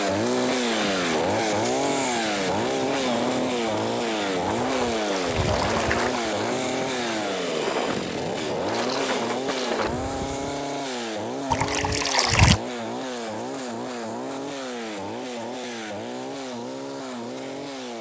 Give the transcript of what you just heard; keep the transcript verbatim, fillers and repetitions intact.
(no speech)